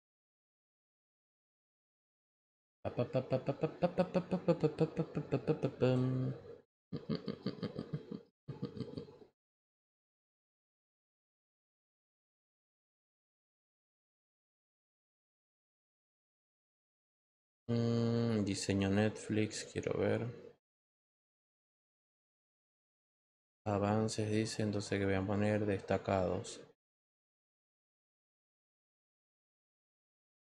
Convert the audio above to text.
Diseño Netflix, quiero ver. Avances dice, entonces que voy a poner destacados.